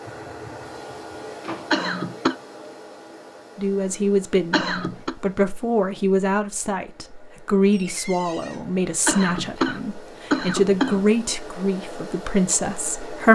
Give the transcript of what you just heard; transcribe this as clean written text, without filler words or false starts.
Do as he was bidden, but before he was out of sight, a greedy swallow made a snatch at him, and to the great grief of the princess, her